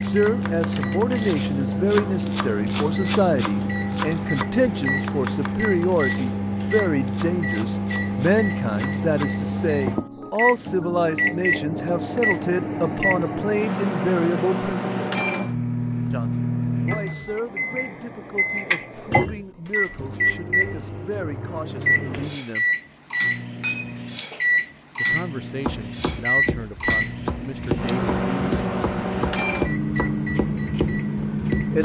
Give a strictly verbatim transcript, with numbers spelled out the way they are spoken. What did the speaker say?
Sir, as subordination is very necessary for society, and contentions for superiority very dangerous, mankind, that is to say, all civilized nations, have settled it upon a plain invariable principle. Johnson. Why, sir, the great difficulty of proving miracles should make us very cautious in believing them. The conversation now turned upon Mister Nathan Livingstone.